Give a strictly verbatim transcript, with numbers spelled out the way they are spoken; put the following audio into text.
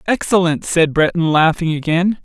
"Excellent," said Breton, laughing again.